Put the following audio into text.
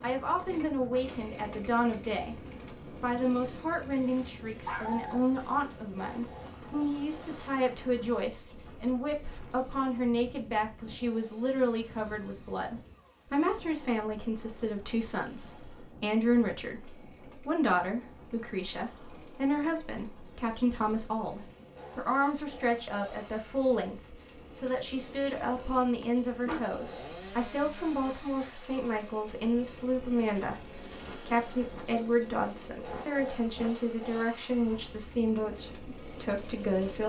I have often been awakened at the dawn of day by the most heart-rending shrieks of an own aunt of mine, whom he used to tie up to a joist and whip upon her naked back till she was literally covered with blood. My master's family consisted of 2 sons, Andrew and Richard, 1 daughter, Lucretia, and her husband, Captain Thomas Auld. Her arms were stretched up at their full length, so that she stood upon the ends of her toes. I sailed from Baltimore for St. Michael's in the sloop Amanda. Captain Edward Dodson. Their attention to the direction which the steamboats took to go to Philadelphia.